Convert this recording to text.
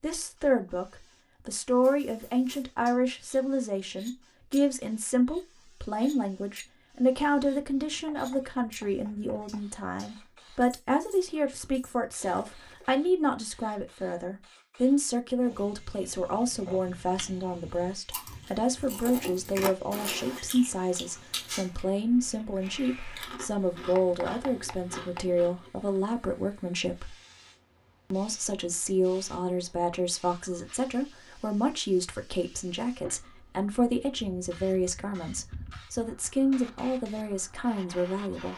This third book, The Story of Ancient Irish Civilization, gives in simple, plain language an account of the condition of the country in the olden time. But as it is here to speak for itself, I need not describe it further. Thin circular gold plates were also worn fastened on the breast, and as for brooches, they were of all shapes and sizes, some plain, simple, and cheap, some of gold or other expensive material, of elaborate workmanship. Animals such as seals, otters, badgers, foxes, etc., were much used for capes and jackets, and for the edgings of various garments, so that skins of all the various kinds were valuable.